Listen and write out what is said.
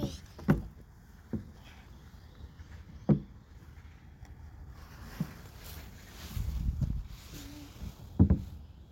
(no speech)